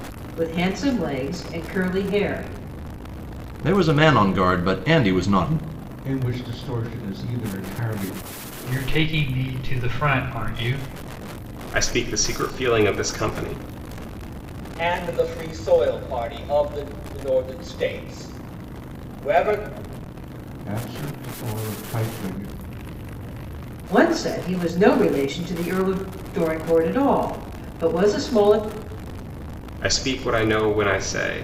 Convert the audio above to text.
with handsome legs and curly hair. There was a man on guard, but Andy was not. In which distortion is either entirely... You're taking me to the front, aren't you? I speak the secret feeling of this company. And the Free Soil Party of the Northern States. Whoever... Absent or typewritten. One said he was no relation to the Earl of Dorincourt at all, but was a small... I speak what I know when I say.